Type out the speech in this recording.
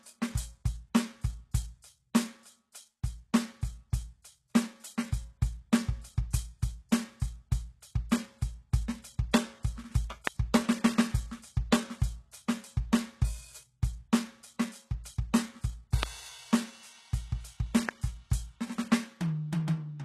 (no speech)